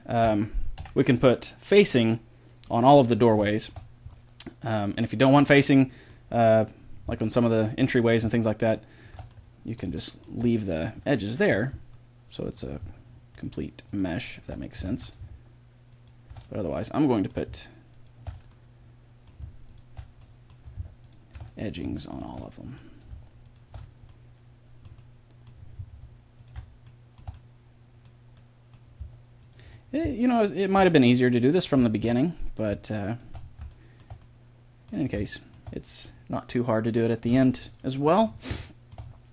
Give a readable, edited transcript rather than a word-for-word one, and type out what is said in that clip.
we can put facing on all of the doorways. And if you don't want facing, like on some of the entryways and things like that, you can just leave the edges there, so it's a complete mesh, if that makes sense. But otherwise, I'm going to put edgings on all of them. You know, it might have been easier to do this from the beginning, but in any case, it's not too hard to do it at the end as well.